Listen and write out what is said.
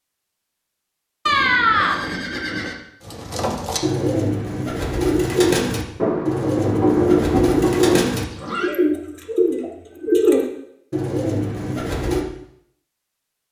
(no speech)